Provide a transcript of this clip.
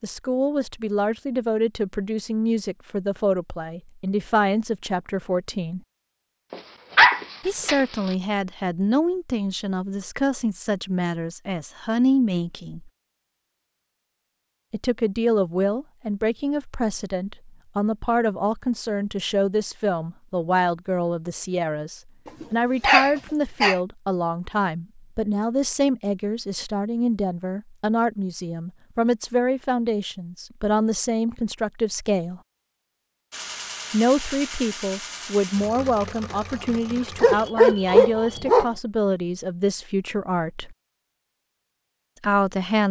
The school was to be largely devoted to producing music for the photoplay, in defiance of Chapter 14. He certainly had no intention of discussing such matters as honey-making. It took a deal of will and breaking of precedent on the part of all concerned to show this film The Wild Girl of the Sierras, and I retired from the field a long time. But now this same Eggers is starting in Denver an art museum from its very foundations, but on the same constructive scale. No three people would more welcome opportunities to outline the idealistic possibilities of this future art. The hand